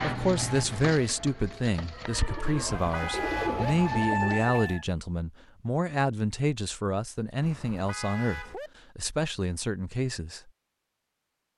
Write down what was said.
Of course, this very stupid thing, this caprice of ours, may be in reality, gentlemen, more advantageous for us than anything else on earth, especially in certain cases.